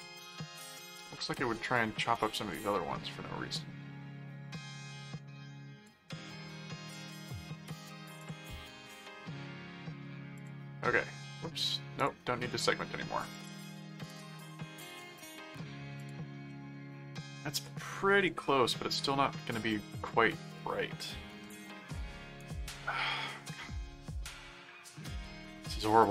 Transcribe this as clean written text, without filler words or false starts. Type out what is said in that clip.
Looks like it would try and chop up some of these other ones for no reason. Okay. Whoops. Nope, don't need to segment anymore. That's pretty close, but it's still not going to be quite right. This is horrible.